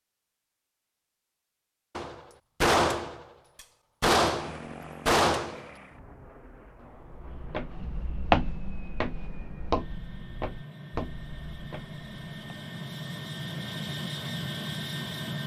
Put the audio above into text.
(no speech)